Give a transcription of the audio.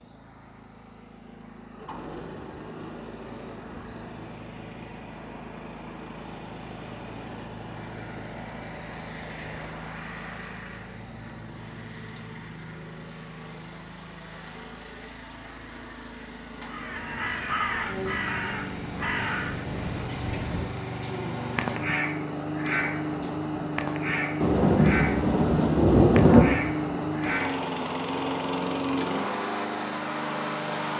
(no speech)